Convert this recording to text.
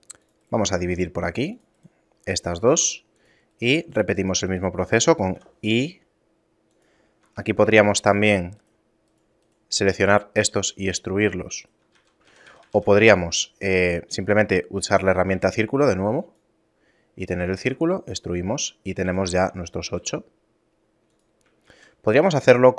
Vamos a dividir por aquí estas dos y repetimos el mismo proceso con I. Aquí podríamos también seleccionar estos y extruirlos. O podríamos simplemente usar la herramienta círculo de nuevo y tener el círculo, extruimos y tenemos ya nuestros 8. Podríamos hacerlo